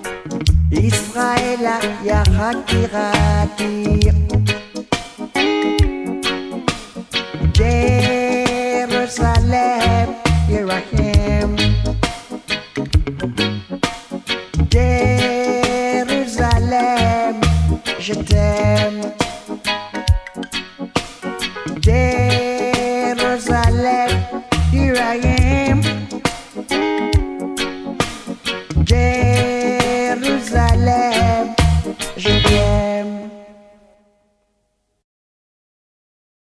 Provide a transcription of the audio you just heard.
Israela ya hakirati Jerusalem Yerachem Jerusalem je t'aime Jerusalem here I am Jerusalem je t'aime